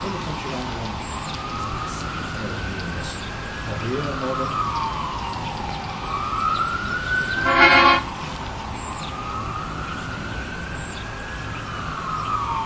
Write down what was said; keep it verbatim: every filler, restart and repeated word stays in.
Quando estão tirando a barreira nova.